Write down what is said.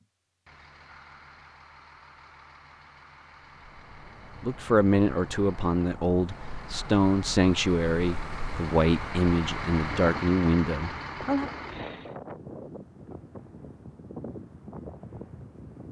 Look for a minute or two upon the old stone sanctuary, the white image in the darkening window.